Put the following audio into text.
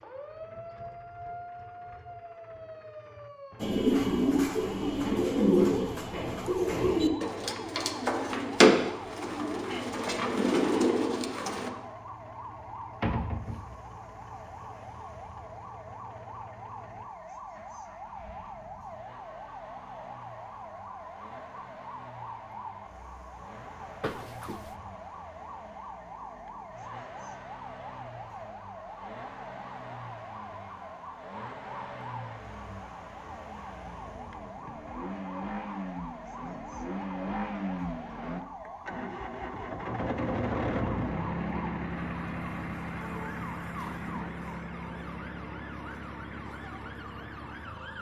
(no speech)